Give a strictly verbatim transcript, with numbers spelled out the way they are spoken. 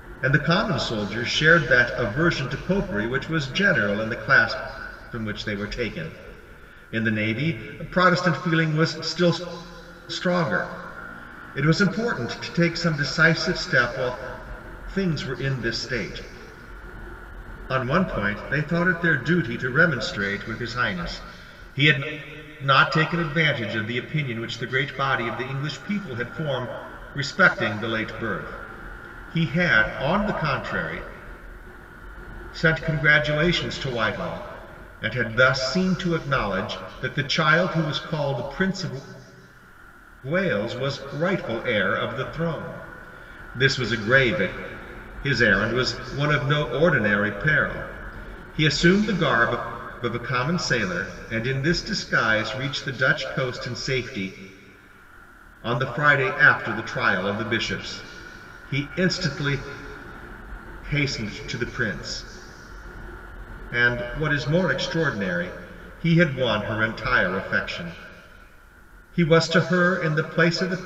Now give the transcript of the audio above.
and the common soldiers shared that aversion to popery which was general in the class from which they were taken. In the Navy, the Protestant feeling was still stronger. It was important to take some decisive step while things were in this state. On one point, they thought it their duty to remonstrate with His Highness. He had not taken advantage of the opinion which the great body of the English people had formed respecting the late birth. He had, on the contrary, sent congratulations to Whitehall, and had thus seemed to acknowledge that the child who was called the Prince of Wales was rightful heir of the throne. This was a grave errand. His errand was one of no ordinary peril. He assumed the garb of a common sailor, and in this disguise reached the Dutch coast in safety on the Friday after the trial of the bishops. He instantly hastened to the prince, and, what is more extraordinary, he had won her entire affection. He was to her in the place of the